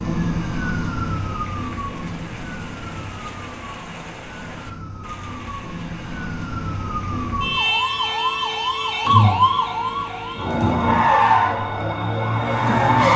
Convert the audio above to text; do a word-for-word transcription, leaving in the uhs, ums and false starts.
(no speech)